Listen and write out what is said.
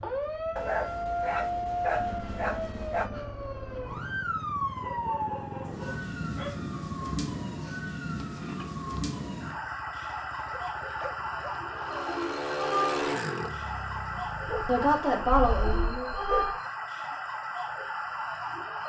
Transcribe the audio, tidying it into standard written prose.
I got that bottle.